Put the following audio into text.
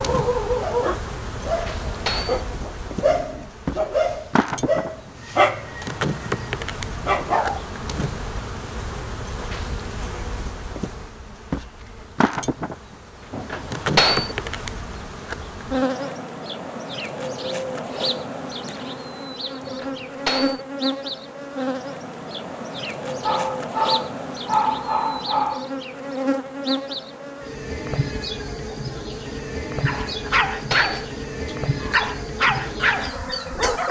(no speech)